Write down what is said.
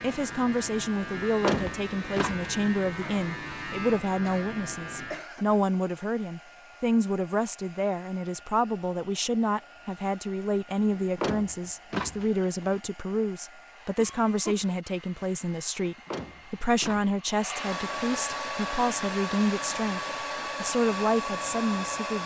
If his conversation with the wheelwright had taken place in the chamber of the inn, it would have had no witnesses. No one would have heard him. Things would have rested there, and it is probable that we should not have had to relate any of the occurrences which the reader is about to peruse. But this conversation had taken place in the street. The pressure on her chest had decreased, her pulse had regained its strength, a sort of life had suddenly supervened.